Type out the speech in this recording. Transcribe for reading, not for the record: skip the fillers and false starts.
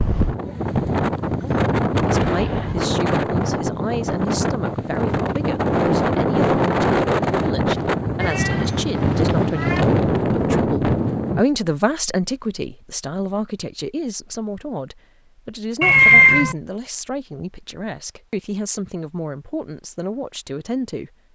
His pipe, his shoe buckles, his eyes, and his stomach very far bigger than those of any other mortal in the village; and as to his chin, it is not only double, but triple. Owing to the vast antiquity, the style of architecture is somewhat odd, but it is not for that reason the less strikingly picturesque. He has something of more importance than a watch to attend to.